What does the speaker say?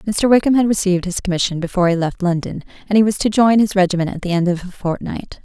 Mr. Wickham had received his commission before he left London, and he was to join his regiment at the end of a fortnight.